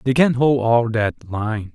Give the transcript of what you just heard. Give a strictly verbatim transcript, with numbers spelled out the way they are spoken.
They can hold all that line.